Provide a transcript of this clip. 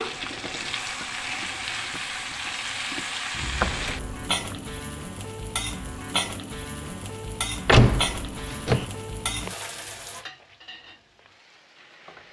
(no speech)